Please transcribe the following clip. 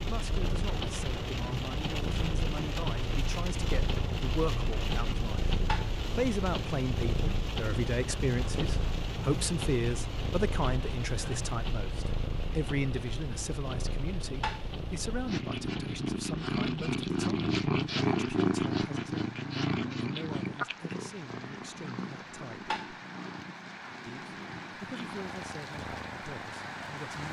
Muscle does not necessarily demand money or the things that money buys, but he tries to get the work walk out of life. Plays about plain people, their everyday experiences, hopes and fears are the kind that interest this type most. Every individual in a civilised community is surrounded by temptations of some kind most of the time. Each pure type has its own, and no one has ever seen an extreme of that type. Because he feels they serve no purpose, and gets